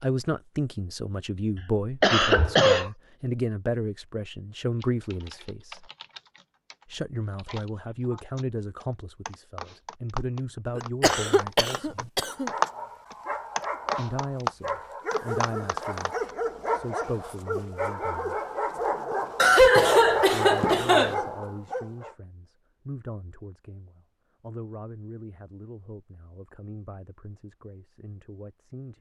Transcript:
"I was not thinking so much of you, boy," replied the squire, and again a better expression shone briefly in his face. "Shut your mouth, or I will have you accounted as accomplice with these fellows, and put a noose about your whole neck also." "And I also, and I, Master Nick," so spoke the lonely vampire. All these strange friends moved on towards Gamewell, although Robin really had little hope now of coming by the prince's grace into what seemed to